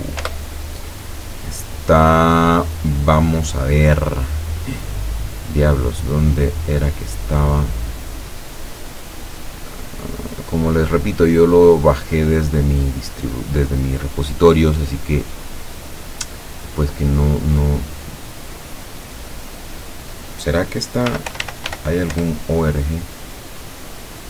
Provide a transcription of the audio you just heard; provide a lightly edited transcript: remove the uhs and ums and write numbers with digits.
Está... Vamos a ver. Diablos, ¿dónde era que estaba? Como les repito, yo lo bajé desde mis repositorios, así que pues que no. ¿Será que hay algún ORG?